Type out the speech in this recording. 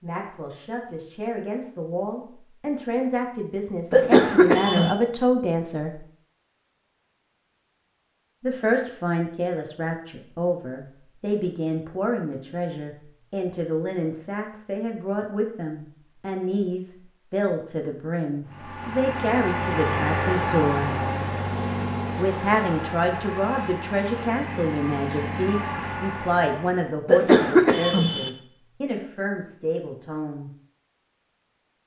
Maxwell shoved his chair against the wall and transacted business after the manner of a toe dancer. The first fine careless rapture over, they began pouring the treasure into the linen sacks they had brought with them, and these, filled to the brim, they carried to the castle door. "With having tried to rob the treasure castle, your majesty," replied one of the horse-bound servitors in a firm, stable tone.